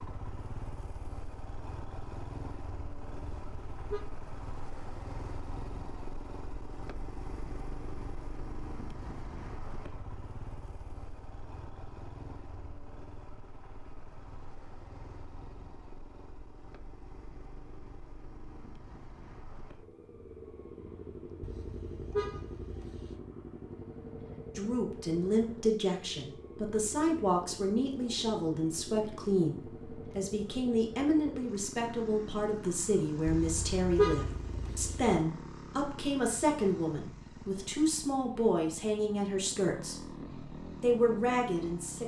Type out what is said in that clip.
Drooped in limp dejection, but the sidewalks were neatly shoveled and swept clean, as became the eminently respectable part of the city where Miss Terry lived. Then, up came a second woman, with 2 small boys hanging at her skirts. They were ragged and sick.